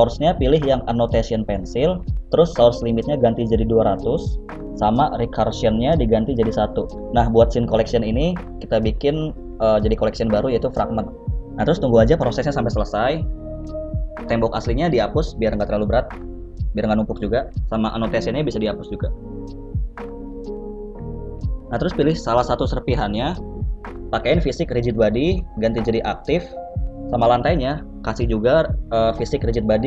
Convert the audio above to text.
source-nya pilih yang annotation pencil, terus source limitnya ganti jadi 200, sama recursion-nya diganti jadi 1. Nah, buat scene collection ini kita bikin jadi collection baru yaitu fragment. Nah, terus tunggu aja prosesnya sampai selesai. Tembok aslinya dihapus biar nggak terlalu berat, biar nggak numpuk juga, sama annotation-nya bisa dihapus juga. Nah, terus pilih salah satu serpihannya, pakaiin fisik rigid body, ganti jadi aktif, sama lantainya kasih juga fisik rigid body